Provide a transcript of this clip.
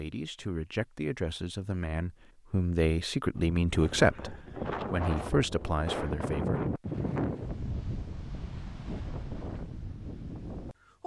ladies to reject the addresses of the man whom they secretly mean to accept, when he first applies for their favor.